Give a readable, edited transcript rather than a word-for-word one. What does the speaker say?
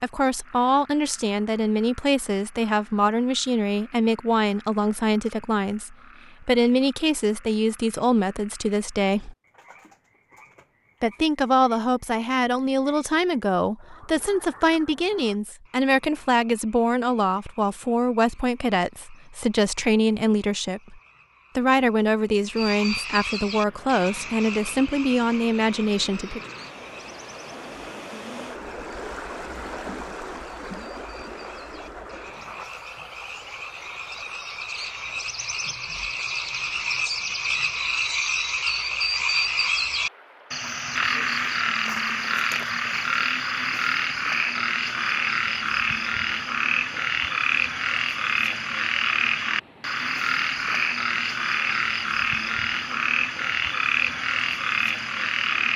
of course, all understand that in many places they have modern machinery and make wine along scientific lines, but in many cases they use these old methods to this day. But think of all the hopes I had only a little time ago, the sense of fine beginnings. An American flag is borne aloft while 4 West Point cadets suggest training and leadership. The writer went over these ruins after the war closed, and it is simply beyond the imagination to picture.